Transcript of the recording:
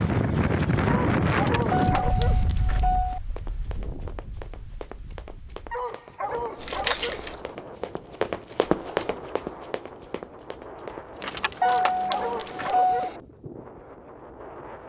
(no speech)